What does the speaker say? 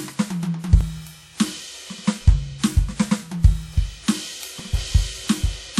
(no speech)